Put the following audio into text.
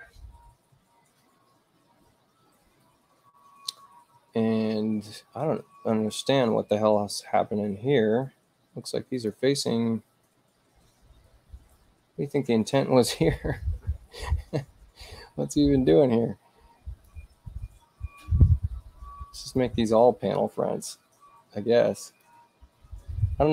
And I don't understand what the hell is happening here. Looks like these are facing. What do you think the intent was here? What's he even doing here? Let's just make these all panel fronts, I guess.